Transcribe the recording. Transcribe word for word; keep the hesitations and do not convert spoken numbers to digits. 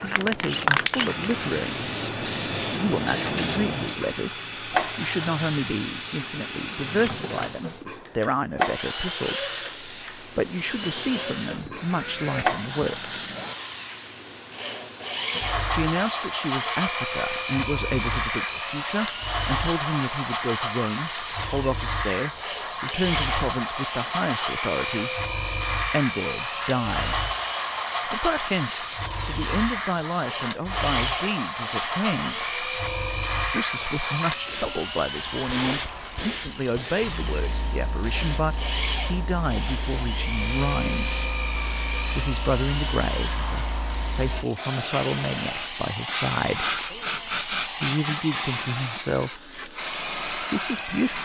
His letters are full of literaries. You will naturally read his letters. You should not only be infinitely diverted by them, there are no better epistles, but you should receive from them much light in the works. She announced that she was Africa and was able to predict the future, and told him that he would go to Rome, hold office there, return to the province with the highest authority, and there die. Depart hence, to the end of thy life and of thy deeds is at hand. Drusus was much troubled by this warning and instantly obeyed the words of the apparition, but he died before reaching Rhine, with his brother in the grave, a faithful homicidal maniac by his side. He really did think to himself, "This is beautiful.